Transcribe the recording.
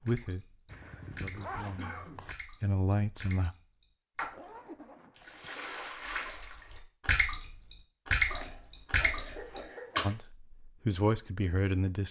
with it, but with one kind of lights and that. Whose voice could be heard in the distance.